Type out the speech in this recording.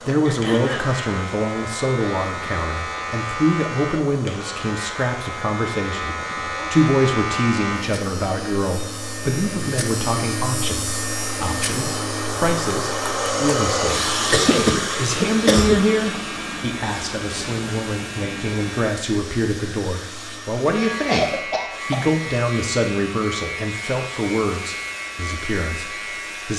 There was a row of customers along the soda water counter, and through the open windows came scraps of conversation. Two boys were teasing each other about a girl. A group of men were talking auctions. Options, prices, real estate. Is Hamden near here? He asked of a slim woman in a gingham dress who appeared at the door. Well, what do you think? He gulped down the sudden reversal and felt for words. His appearance. The